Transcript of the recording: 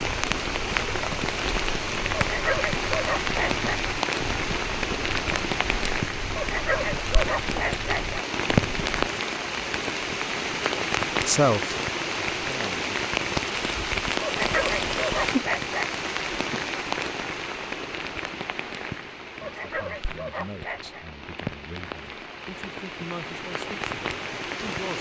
Self. Notes and begin reading. Would you think we might as well switch it? Who was